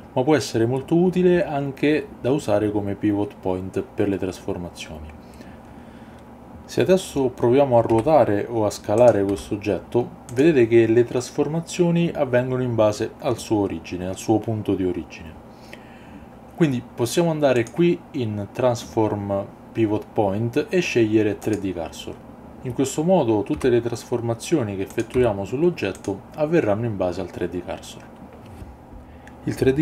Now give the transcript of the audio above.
ma può essere molto utile anche da usare come pivot point per le trasformazioni. Se adesso proviamo a ruotare o a scalare questo oggetto, vedete che le trasformazioni avvengono in base al suo punto di origine. Quindi possiamo andare qui in Transform Pivot Point e scegliere 3D Cursor. In questo modo tutte le trasformazioni che effettuiamo sull'oggetto avverranno in base al 3D Cursor. Il 3D